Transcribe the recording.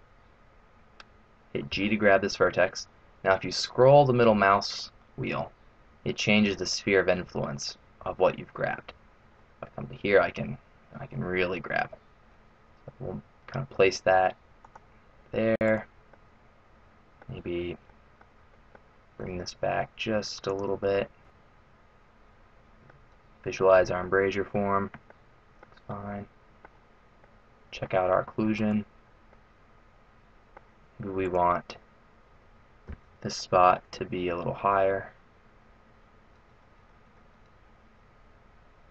Hit G to grab this vertex. Now if you scroll the middle mouse wheel, it changes the sphere of influence of what you've grabbed. If I come to here, I can really grab. So we'll kind of place that there. Maybe bring this back just a little bit. Visualize our embrasure form. It's fine. Check out our occlusion. Maybe we want this spot to be a little higher.